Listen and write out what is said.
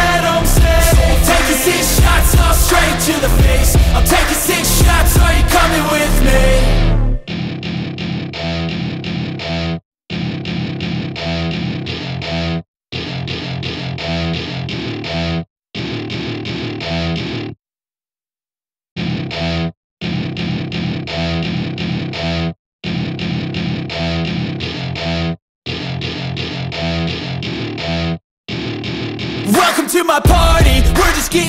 I'm taking 6 shots all straight to the face. I'm taking 6 shots, are you coming with me? Welcome to my party, we're just getting